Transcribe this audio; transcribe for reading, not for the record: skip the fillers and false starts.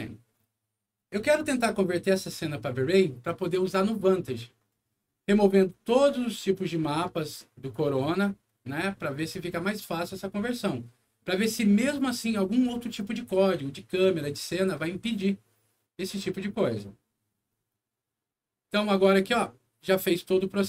Eu quero tentar converter essa cena para V-Ray para poder usar no Vantage, removendo todos os tipos de mapas do Corona, né, para ver se fica mais fácil essa conversão. Para ver se mesmo assim algum outro tipo de código, de câmera, de cena vai impedir esse tipo de coisa. Então agora aqui, ó, já fez todo o processo.